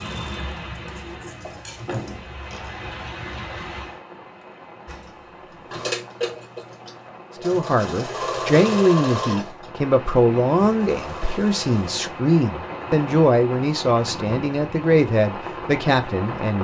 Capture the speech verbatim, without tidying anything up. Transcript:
Still harder, jangling in the heat, came a prolonged and piercing scream. And joy when he saw standing at the gravehead the captain and